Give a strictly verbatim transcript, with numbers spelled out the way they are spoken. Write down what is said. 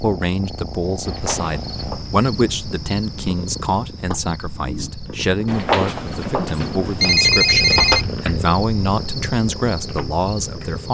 or ranged the bulls of Poseidon, one of which the ten kings caught and sacrificed, shedding the blood of the victim over the inscription, and vowing not to transgress the laws of their father.